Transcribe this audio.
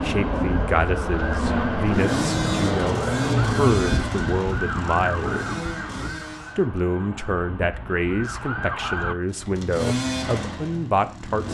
shapely goddesses, Venus, Juno, purged the world of mire. Dr. Bloom turned at Gray's confectioner's window. A unbought tart